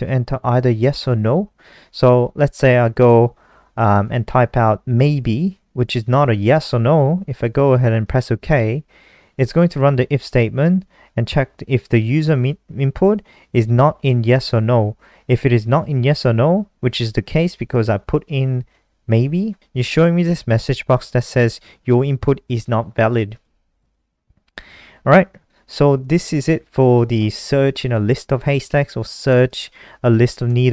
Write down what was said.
to enter either yes or no. So let's say I go and type out maybe, which is not a yes or no. If I go ahead and press OK, it's going to run the if statement and check if the user input is not in yes or no. If it is not in yes or no, which is the case because I put in maybe, you're showing me this message box that says your input is not valid. Alright, so this is it for the search in a list of haystacks or search a list of needles.